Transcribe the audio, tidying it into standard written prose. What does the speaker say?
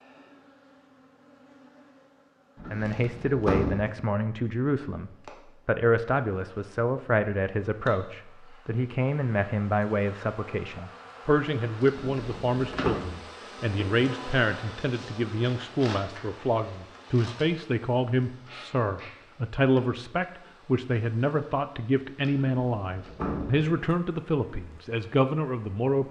and then hasted away the next morning to Jerusalem. But Aristobulus was so affrighted at his approach that he came and met him by way of supplication. Pershing had whipped one of the farmer's children, and the enraged parent intended to give the young schoolmaster a flogging. To his face they called him Sir, a title of respect which they had never thought to give to any man alive. On his return to the Philippines as governor of the Moro